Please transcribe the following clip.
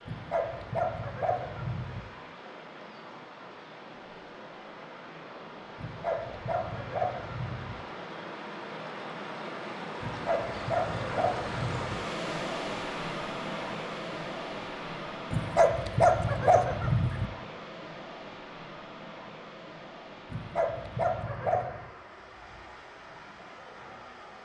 (no speech)